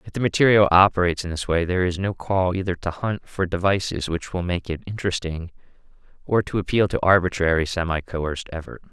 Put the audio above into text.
If the material operates in this way, there is no call either to hunt for devices which will make it interesting or to appeal to arbitrary semi-coerced effort.